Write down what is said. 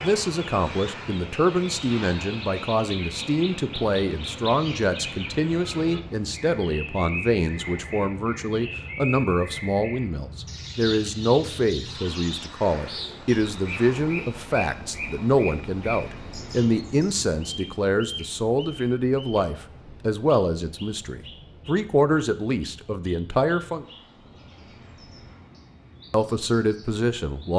This is accomplished in the turbine steam engine by causing the steam to play in strong jets continuously and steadily upon vanes which form virtually a number of small windmills. There is no faith, as we used to call it. It is the vision of facts that no one can doubt. And the incense declares the sole divinity of life, as well as its mystery. 3/4 at least of the entire self-assertive position